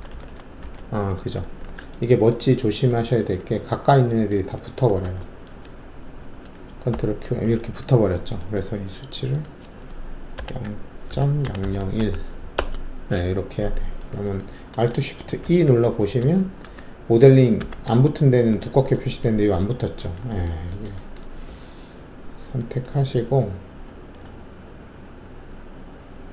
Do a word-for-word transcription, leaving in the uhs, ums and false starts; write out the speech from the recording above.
어, 그죠. 이게 멋지 조심하셔야 될 게 가까이 있는 애들이 다 붙어버려요. 컨트롤 Q 이렇게 붙어버렸죠. 그래서 이 수치를 영 점 영영일 네, 이렇게 해야 돼요. 그러면 Alt Shift E 눌러 보시면 모델링 안 붙은 데는 두껍게 표시되는데 이거 안 붙었죠. 네, 선택하시고